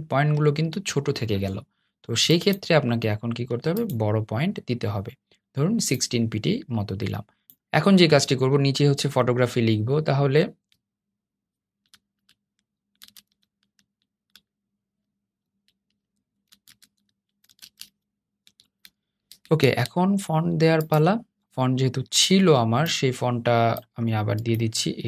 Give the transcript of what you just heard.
পয়েন্টগুলো কিন্তু ছোট থেকে গেল। তো সেই ক্ষেত্রে আপনাকে এখন কি করতে হবে, বড় পয়েন্ট দিতে হবে। ধরুন 16 pt মতো দিলাম। এখন যে কাজটি করব, নিচে হচ্ছে ফটোগ্রাফি লিখব, তাহলে ওকে, এখন ফন্ট দেওয়ার পালা। ফন্ট যেহেতু ছিল আমার, সেই ফন্টটা আমি আবার দিয়ে দিচ্ছি।